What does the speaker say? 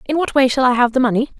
In what way shall I have the money?